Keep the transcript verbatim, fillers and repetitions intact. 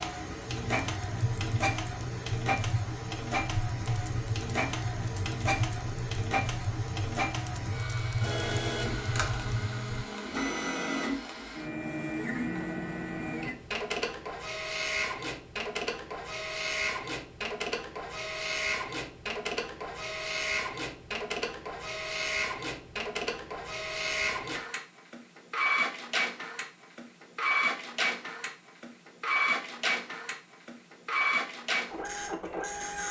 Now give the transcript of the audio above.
(no speech)